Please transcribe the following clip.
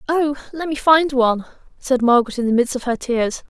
"Oh, let me find one," said Margaret in the midst of her tears.